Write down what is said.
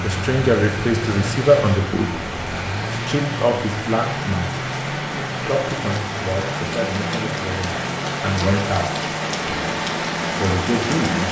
The stranger replaced the receiver on the hood, stripped off his black mask, dropped it on his belt beside the mechanic room, and went out. What would you do?